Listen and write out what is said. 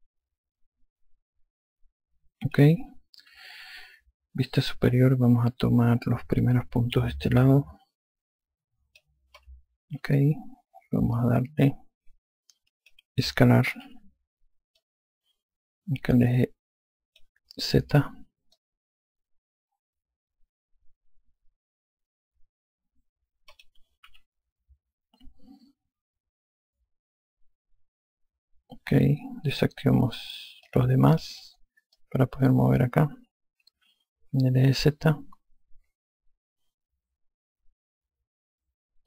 Ok, vista superior, vamos a tomar los primeros puntos de este lado. Ok, vamos a darle escalar, acá el eje Z, ok, desactivamos los demás para poder mover acá en el eje Z.